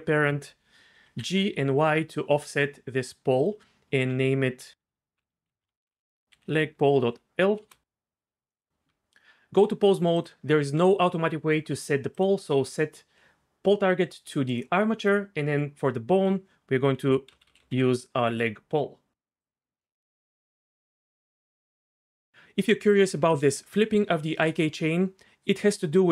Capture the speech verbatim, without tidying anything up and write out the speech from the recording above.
parent G and Y to offset this pole and name it leg pole.l. Go to pose mode. There is no automatic way to set the pole, so set pole target to the armature, and then for the bone, we're going to use a leg pole. If you're curious about this flipping of the I K chain, it has to do with